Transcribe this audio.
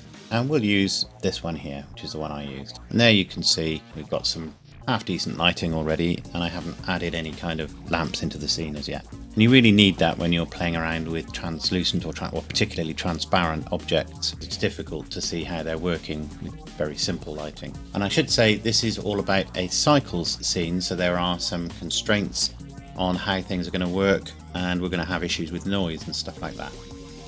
and we'll use this one here, which is the one I used. And there you can see we've got some half decent lighting already, and I haven't added any kind of lamps into the scene as yet. And you really need that when you're playing around with translucent or particularly transparent objects. It's difficult to see how they're working with very simple lighting. And I should say this is all about a cycles scene, so there are some constraints on how things are going to work, and we're going to have issues with noise and stuff like that.